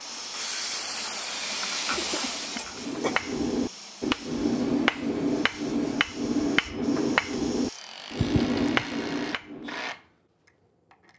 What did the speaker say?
(no speech)